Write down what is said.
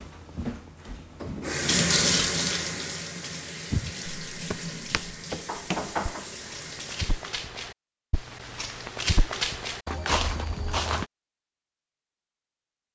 (no speech)